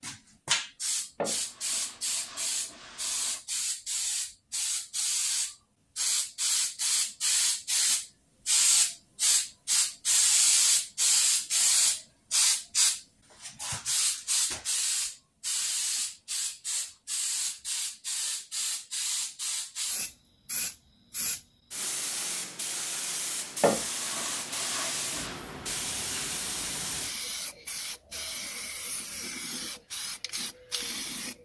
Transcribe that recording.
(no speech)